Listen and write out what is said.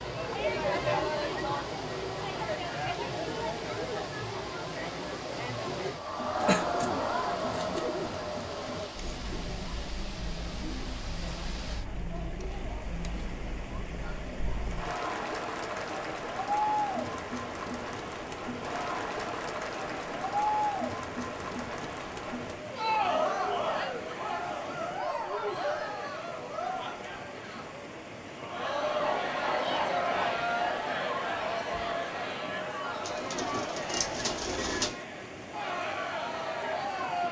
(no speech)